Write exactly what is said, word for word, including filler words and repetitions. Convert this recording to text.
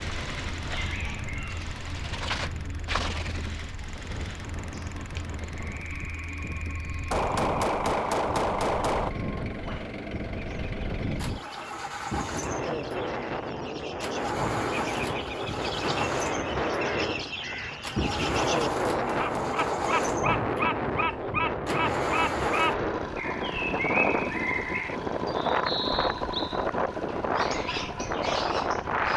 (no speech)